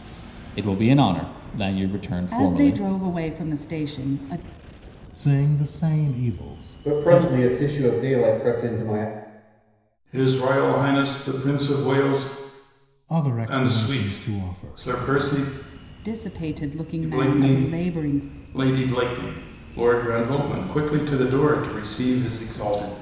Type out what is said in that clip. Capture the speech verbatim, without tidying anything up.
It will be an honor. Lanyard returned formally. As they drove away from the station, a... saying the same evils. But presently a tissue of daylight crept into my... His Royal Highness the Prince of Wales... Other explanations to offer. Sir Percy... Dissipated-looking man laboring... Lady Blakeney. Lord Granville went quickly to the door to receive his exalted